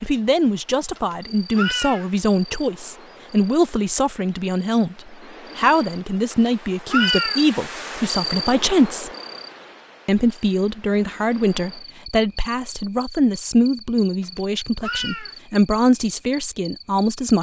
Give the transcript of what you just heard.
if he then was justified in doing so of his own choice, and wilfully suffering to be unhelmed, how then can this knight be accused of evil who suffered it by chance? The damp field during the hard winter that had passed had roughened the smooth bloom of his boyish complexion, and bronzed his fair skin almost as much